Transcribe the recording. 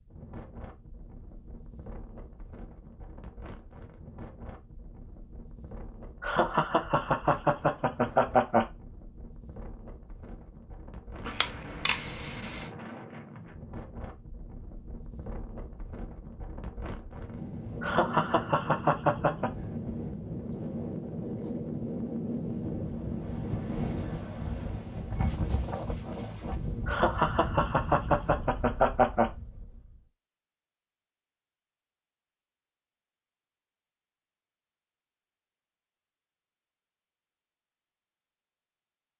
(no speech)